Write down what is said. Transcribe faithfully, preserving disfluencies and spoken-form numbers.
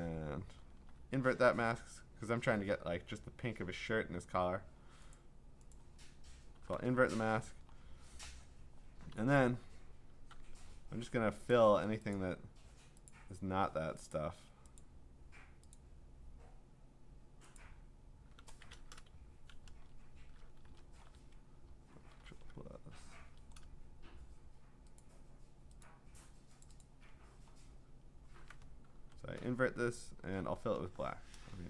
And invert that mask because I'm trying to get like just the pink of his shirt and his collar. So I'll invert the mask. And then I'm just going to fill anything that is not that stuff. So I invert this and I'll fill it with black. Okay.